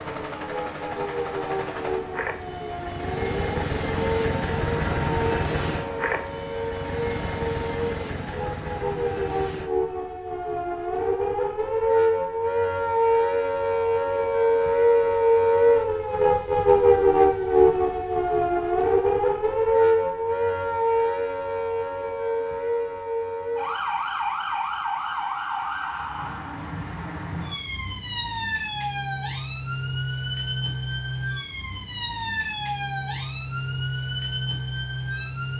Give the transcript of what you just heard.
(no speech)